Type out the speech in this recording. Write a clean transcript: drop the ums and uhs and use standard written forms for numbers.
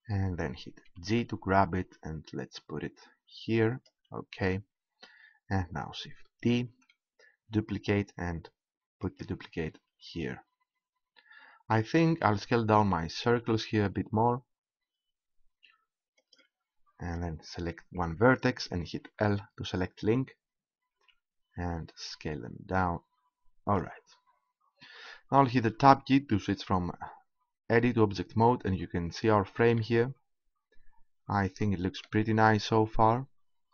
and then hit G to grab it, and let's put it here. Okay, and now Shift D, duplicate, and put the duplicate here. I think I'll scale down my circles here a bit more, and then select one vertex and hit L to select link and scale them down. Alright, I'll hit the Tab key to switch from edit to object mode, and you can see our frame here. I think it looks pretty nice so far.